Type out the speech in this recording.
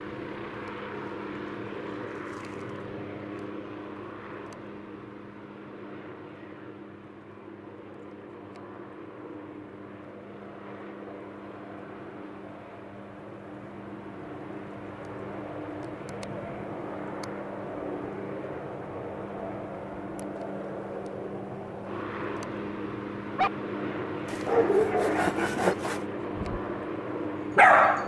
(no speech)